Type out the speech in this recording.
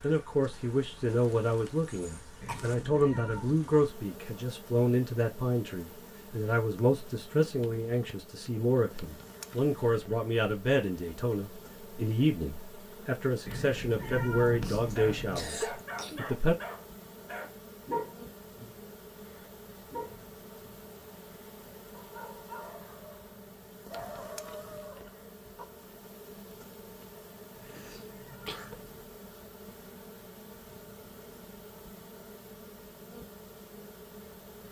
Then of course he wished to know what I was looking at, and I told him that a blue grosbeak had just flown into that pine tree, and that I was most distressingly anxious to see more of him. One chorus brought me out of bed in Daytona in the evening, after a succession of February dog day showers. But the pet